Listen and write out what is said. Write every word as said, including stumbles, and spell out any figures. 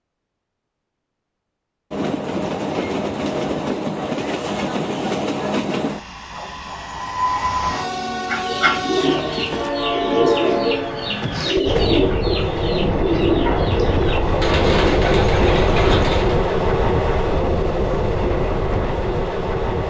(no speech)